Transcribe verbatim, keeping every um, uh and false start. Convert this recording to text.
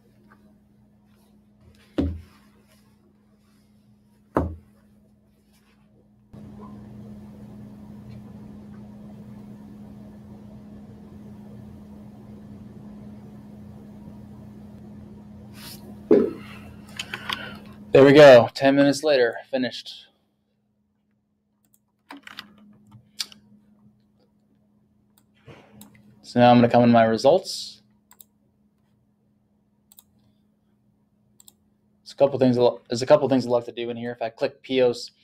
There we go. Ten minutes later, finished. So now I'm going to come in my results. There's a couple things. There's a couple things I love to do in here. If I click P O S